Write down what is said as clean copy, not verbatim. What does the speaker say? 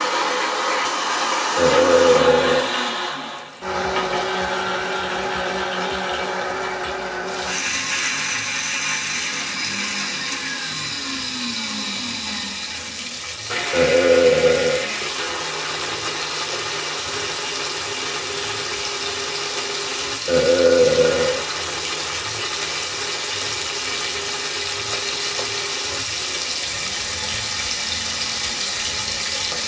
(no speech)